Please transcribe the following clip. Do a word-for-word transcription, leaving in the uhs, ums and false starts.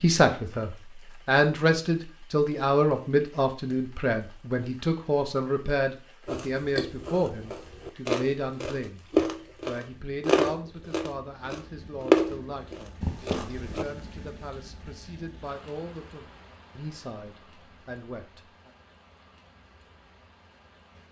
He sat with her, and rested till the hour of mid-afternoon prayer, when he took horse and repaired, with the Emirs before him, to the Meydan plain, where he played at arms with his father and his lord till nightfall, when he returned to the palace preceded by all the He sighed and wept.